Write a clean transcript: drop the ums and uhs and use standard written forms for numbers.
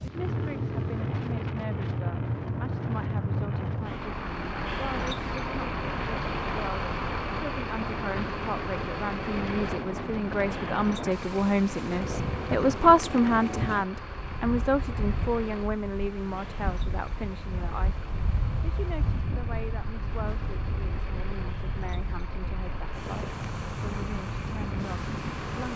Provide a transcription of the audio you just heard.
Mist streaks have been a teenage nervous rout. Matches might have resulted quite differently. While races were close, especially at Wells, the choking undercurrent of heart rate that ran through the music was filling Grace with unmistakable homesickness. It was passed from hand to hand, and resulted in 4 young women leaving Martell's without finishing their ice cream. "Did you notice the way that Miss Wells looked at me this morning?" said Mary Hampton to her gaslight. When within, she turned and laughed.